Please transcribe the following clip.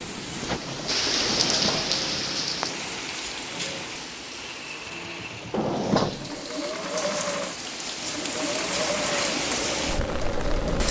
(no speech)